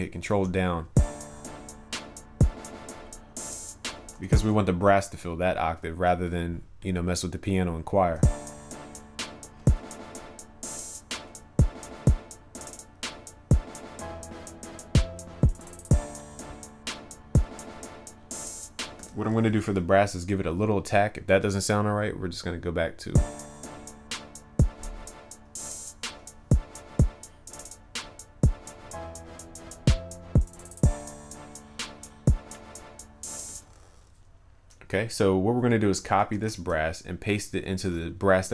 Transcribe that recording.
hit Control down because we want the brass to fill that octave rather than, you know, mess with the piano and choir. What I'm going to do for the brass is give it a little attack. If that doesn't sound all right, we're just going to go back to okay. So what we're going to do is copy this brass and paste it into the brass that